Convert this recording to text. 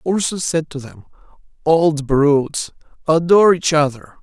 also said to them, "Old brutes, adore each other."